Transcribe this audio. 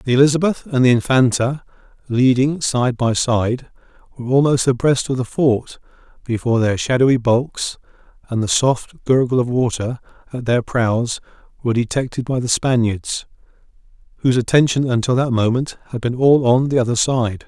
The Elizabeth and the Infanta, leading side by side, were almost abreast of the fort before their shadowy bulks and the soft gurgle of water at their prows were detected by the Spaniards, whose attention until that moment had been all on the other side.